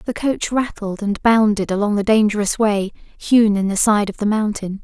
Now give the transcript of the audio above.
The coach rattled and bounded along the dangerous way hewn in the side of the mountain.